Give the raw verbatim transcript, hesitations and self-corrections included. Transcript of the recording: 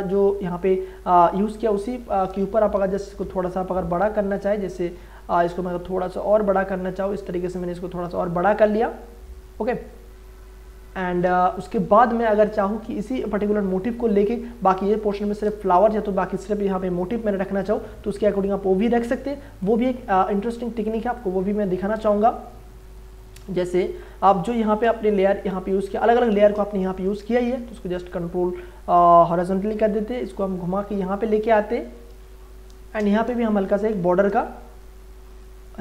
जो यहाँ पे यूज़ किया उसी के ऊपर आप अगर जैसे इसको थोड़ा सा आप अगर बड़ा करना चाहे, जैसे आ, इसको मैं थोड़ा सा और बड़ा करना चाहूँ, इस तरीके से मैंने इसको थोड़ा सा और बड़ा कर लिया। ओके, एंड uh, उसके बाद मैं अगर चाहूँ कि इसी पर्टिकुलर मोटिव को लेके बाकी ये पोर्शन में सिर्फ फ्लावर या तो बाकी सिर्फ यहाँ पे मोटिव मैंने रखना चाहूँ तो उसके अकॉर्डिंग आप वो भी रख सकते हैं। वो भी एक इंटरेस्टिंग uh, टेक्निक है, आपको वो भी मैं दिखाना चाहूँगा। जैसे आप जो यहाँ पे अपने लेयर यहाँ पे यूज़ किया, अलग अलग लेयर को आपने यहाँ पे यूज़ किया ही है, तो उसको जस्ट कंट्रोल हॉरिजॉन्टली कर देते हैं, इसको हम घुमा के यहाँ पे लेके आते हैं एंड यहाँ पे भी हम हल्का सा एक बॉर्डर का